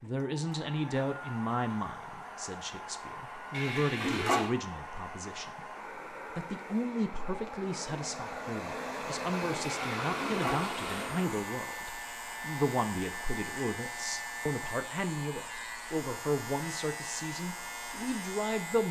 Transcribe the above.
"There isn't any doubt in my mind," said Shakespeare, reverting to his original proposition, "that the only perfectly satisfactory life is under a system not yet adopted in either world, the one we have quitted or this. Bonaparte and Nero, over her one circus season, we drive the